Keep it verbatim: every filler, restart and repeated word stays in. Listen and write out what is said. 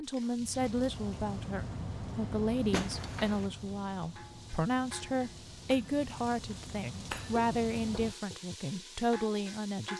The gentleman said little about her, but the ladies, in a little while, pronounced her a good-hearted thing, rather indifferent-looking, totally uneducated.